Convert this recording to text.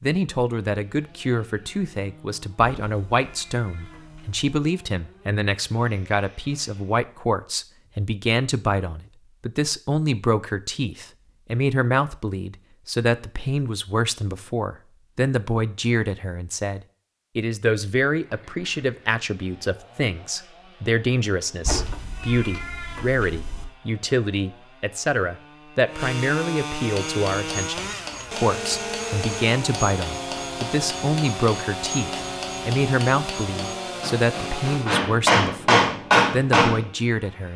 Then he told her that a good cure for toothache was to bite on a white stone, and she believed him, and the next morning got a piece of white quartz and began to bite on it. But this only broke her teeth and made her mouth bleed, so that the pain was worse than before. Then the boy jeered at her and said, "It is those very appreciative attributes of things, their dangerousness, beauty, rarity, utility, etc., that primarily appealed to our attention." Quartz, and began to bite on it. But this only broke her teeth and made her mouth bleed, so that the pain was worse than before. Then the boy jeered at her